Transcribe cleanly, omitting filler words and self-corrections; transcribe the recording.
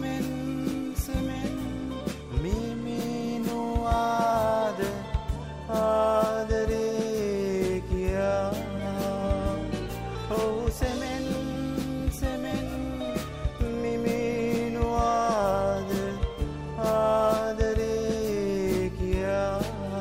(no speech)